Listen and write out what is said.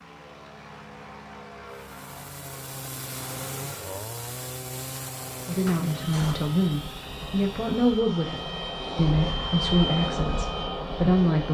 The night had turned into room, and it brought no wood with it, in it, and sweet accents, but unlike the